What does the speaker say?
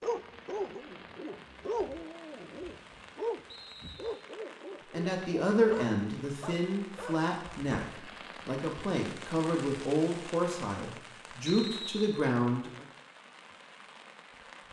And at the other end, the thin, flat neck, like a plank covered with old horsehide, drooped to the ground